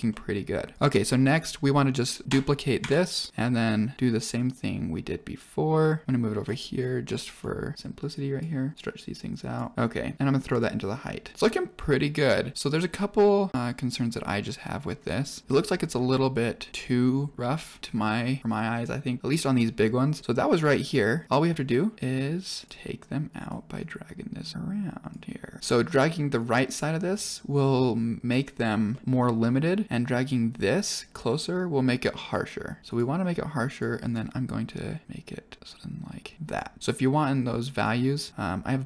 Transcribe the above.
pretty good. Okay, so next we want to just duplicate this and then do the same thing we did before. I'm gonna move it over here just for simplicity right here. Stretch these things out. Okay, and I'm gonna throw that into the height. It's looking pretty good. So there's a couple concerns that I just have with this. It looks like it's a little bit too rough for my eyes, I think, at least on these big ones. So that was right here. All we have to do is take them out by dragging this around here. So dragging the right side of this will make them more limited, and dragging this closer will make it harsher. So we want to make it harsher, and then I'm going to make it something like that. So if you want in those values, I have